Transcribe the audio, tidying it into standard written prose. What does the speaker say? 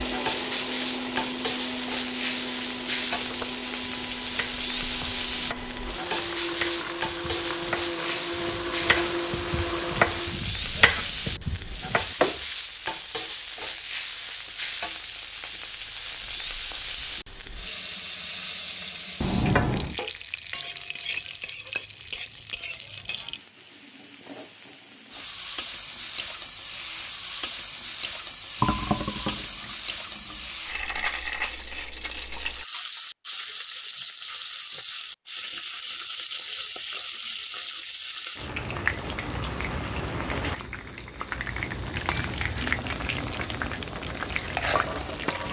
(no speech)